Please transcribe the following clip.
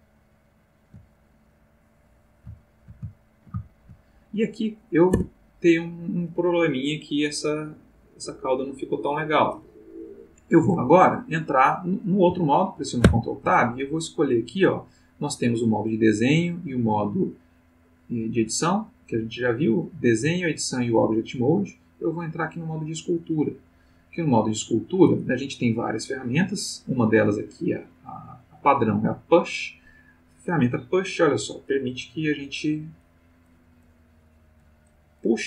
E aqui eu tenho um probleminha que essa cauda não ficou tão legal. Eu vou agora entrar no outro modo, pressiono Ctrl Tab, e eu vou escolher aqui, ó, nós temos o modo de desenho e o modo de edição, que a gente já viu, desenho, edição e o Object Mode. Eu vou entrar aqui no modo de escultura. Aqui no modo de escultura, a gente tem várias ferramentas, uma delas aqui é a padrão, é a Push. A ferramenta Push, olha só, permite que a gente puxe